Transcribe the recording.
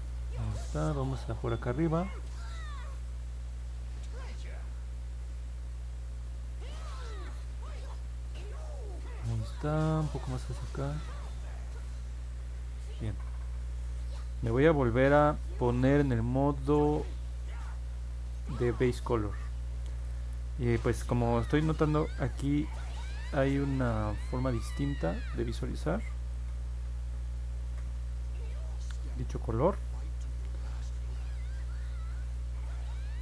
Ahí está, vamos a por acá arriba. Ahí está, un poco más hacia acá. Bien. Me voy a volver a poner en el modo de base color. Y pues como estoy notando aquí hay una forma distinta de visualizar dicho color.